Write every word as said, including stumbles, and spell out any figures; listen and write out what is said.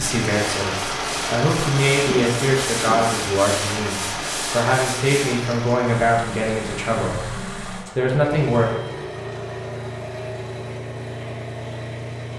answered, I hope to may be as dear to the gods as you are to me, for having saved me from going about and getting into trouble. There is nothing worth